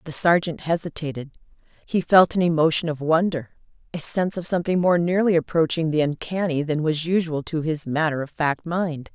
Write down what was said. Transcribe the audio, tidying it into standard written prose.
The sergeant hesitated. He felt an emotion of wonder, a sense of something more nearly approaching the uncanny than was usual to his matter-of-fact mind.